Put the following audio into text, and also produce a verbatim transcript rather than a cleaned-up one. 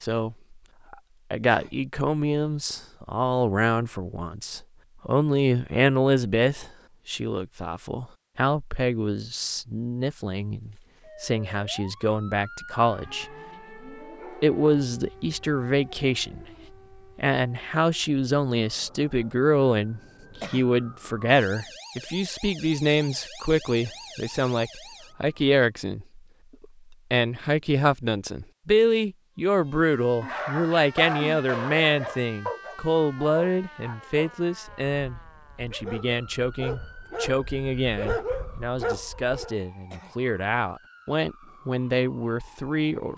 So I got encomiums all around for once. Only Aunt Elizabeth, she looked thoughtful. Now Peg was sniffling and saying how she was going back to college. It was the Easter vacation, and how she was only a stupid girl and he would forget her. If you speak these names quickly, they sound like Heike Erickson and Heike Hofdunson. Billy, you're brutal. You're like any other man thing. Cold-blooded and faithless and... And she began choking, choking again. And I was disgusted and cleared out. When, when they were three or